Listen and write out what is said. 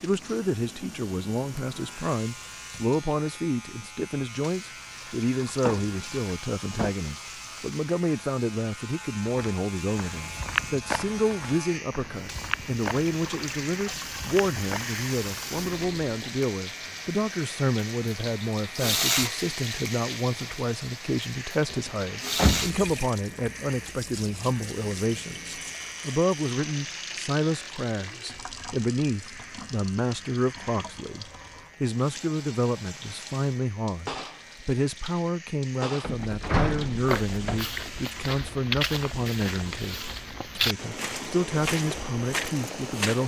It was true that his teacher was long past his prime, slow upon his feet, and stiff in his joints, but even so, he was still a tough antagonist. But Mogumi had found at last that he could more than hold his own with him. That single whizzing uppercut, and the way in which it was delivered, warned him that he had a formidable man to deal with. The doctor's sermon would have had more effect if the assistant had not once or twice had occasion to test his height, and come upon it at unexpectedly humble elevations. Above was written, Silas Craggs, and beneath, the Master of Croxley. His muscular development was finely hard, but his power came rather from that higher nerve energy which counts for nothing upon a measuring tape. Still tapping his prominent teeth with the metal